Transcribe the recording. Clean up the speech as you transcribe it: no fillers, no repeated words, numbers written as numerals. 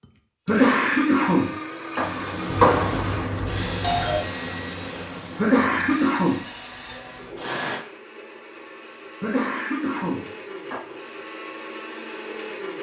(no speech)